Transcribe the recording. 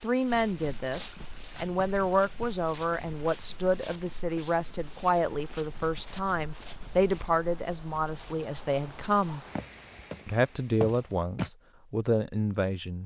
3 men did this, and when their work was over, and what stood of the city rested quietly for the first time, they departed as modestly as they had come. We have to deal at once with an invasion